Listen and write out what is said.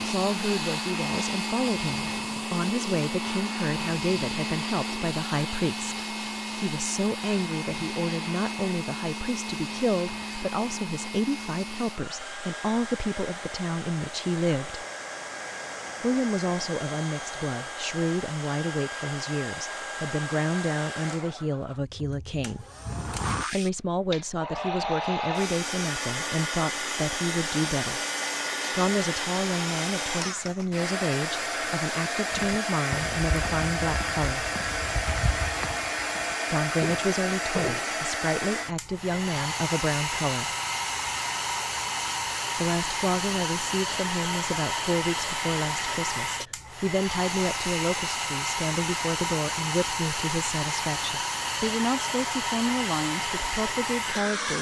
Saul heard where he was and followed him. On his way, the king heard how David had been helped by the high priest. He was so angry that he ordered not only the high priest to be killed, but also his 85 helpers and all the people of the town in which he lived. William was also of unmixed blood, shrewd and wide awake for his years, had been ground down under the heel of Aquila Cain. Henry Smallwood saw that he was working every day for nothing and thought that he would do better. John was a tall young man of 27 years of age, of an active turn of mind and of a fine black color. John Grimage was only 20, a sprightly, active young man of a brown color. The last flogging I received from him was about 4 weeks before last Christmas. He then tied me up to a locust tree standing before the door and whipped me to his satisfaction. They did not stake to form an alliance with profligate characters